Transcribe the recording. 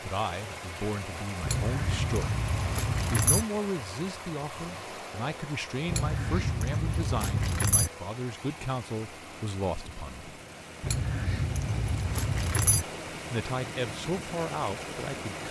But I, that was born to be my own destroyer, could no more resist the offer than I could restrain my first rambling design when my father's good counsel was lost upon me. And the tide ebbed so far out that I could